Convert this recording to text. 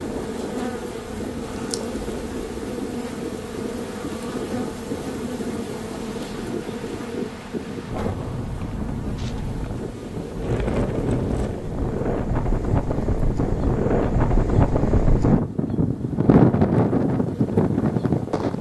(no speech)